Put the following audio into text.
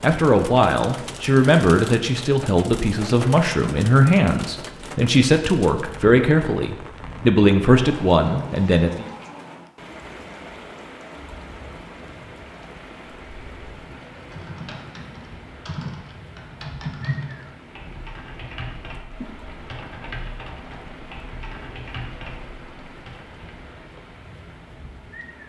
After a while, she remembered that she still held the pieces of mushroom in her hands, and she set to work very carefully, nibbling first at one and then at the other.